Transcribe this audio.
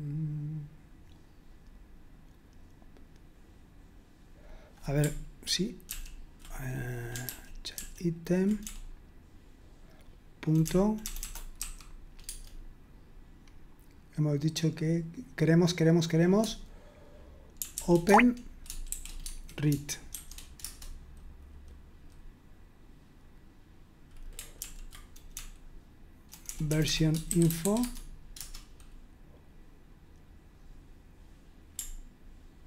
A ver, sí. Item. Punto. Hemos dicho que queremos open read. Version info.